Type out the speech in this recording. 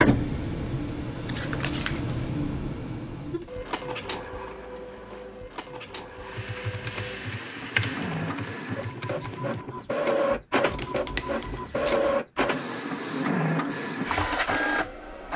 (no speech)